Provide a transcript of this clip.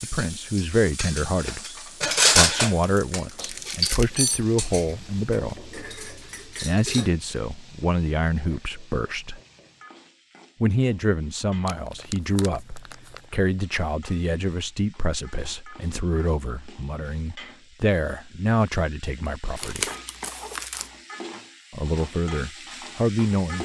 The prince, who was very tender-hearted, brought some water at once and pushed it through a hole in the barrel. And as he did so, one of the iron hoops burst. When he had driven some miles, he drew up, carried the child to the edge of a steep precipice, and threw it over, muttering, "There, now try to take my property." A little further, hardly knowing